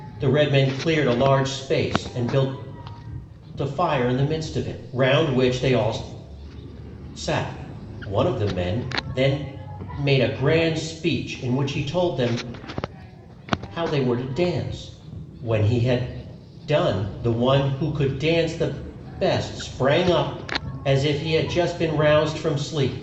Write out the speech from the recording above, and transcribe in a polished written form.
The red men cleared a large space and built a fire in the midst of it, round which they all sat. One of the men then made a grand speech in which he told them how they were to dance. When he had done, the one who could dance the best sprang up as if he had just been roused from sleep.